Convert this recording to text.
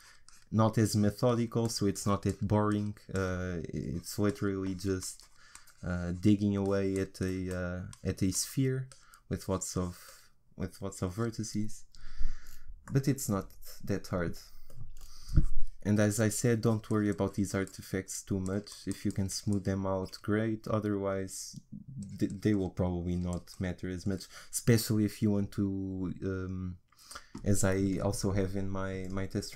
not as methodical, so it's not that boring. It's literally just digging away at a sphere with lots of vertices, but it's not that hard. And as I said, don't worry about these artifacts too much. If you can smooth them out, great. Otherwise, they will probably not matter as much, especially if you want to, as I also have in my test